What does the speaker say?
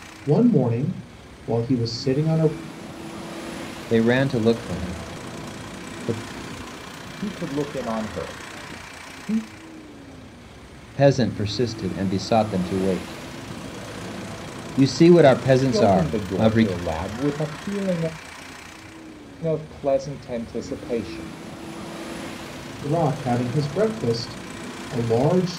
One morning, while he was sitting on a... They ran to look for him. But he could look in on her. Peasant persisted and besought them to wait. You see what our peasants are. Maverick lad with a feeling of pleasant anticipation. Rock having his breakfast, a large